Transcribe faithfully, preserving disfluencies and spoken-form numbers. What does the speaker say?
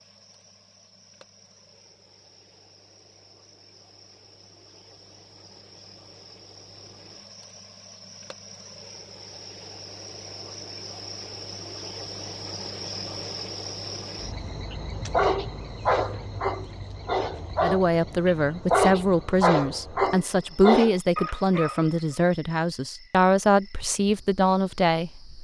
Away up the river with several prisoners and such booty as they could plunder from the deserted houses. Shahrazad perceived the dawn of day